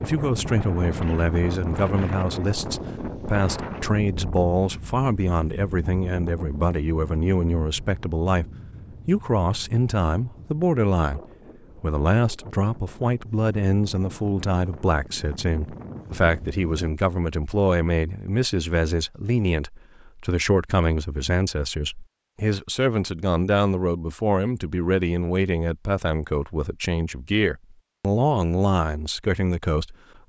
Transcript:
If you go straight away from levees and government house lists, past trades balls, far beyond everything and everybody you ever knew in your respectable life, you cross, in time, the border line, where the last drop of white blood ends and the full tide of black sets in. The fact that he was in government employ made Mrs. Vesey lenient to the shortcomings of his ancestors. His servants had gone down the road before him to be ready in waiting at Pathankote with a change of gear. A long line skirting the coast